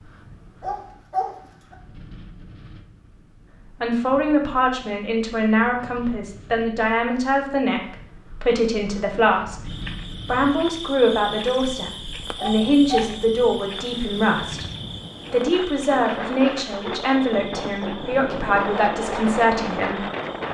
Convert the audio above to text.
Unfolding the parchment into a narrow compass than the diameter of the neck, put it into the flask. Brambles grew about the doorstep, and the hinges of the door were deep in rust. The deep reserve of nature which enveloped him preoccupied with that disconcerting him.